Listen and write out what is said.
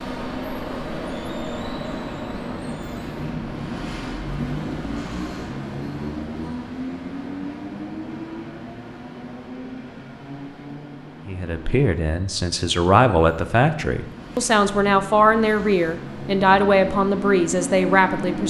he had appeared in since his arrival at the factory. Sounds were now far in their rear and died away upon the breeze as they rapidly proceeded.